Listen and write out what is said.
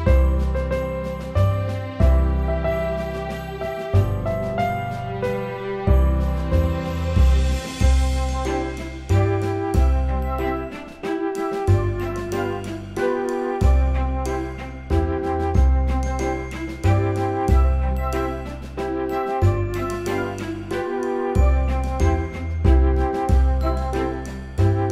(no speech)